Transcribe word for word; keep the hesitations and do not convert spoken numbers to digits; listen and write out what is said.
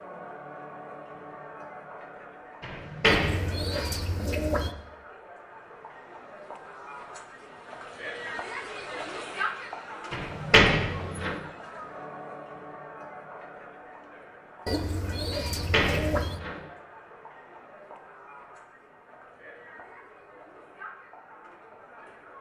(no speech)